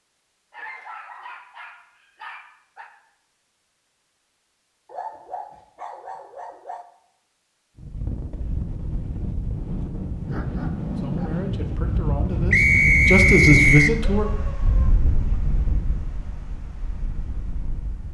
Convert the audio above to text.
His own marriage had pricked her onto this, just as his visit to her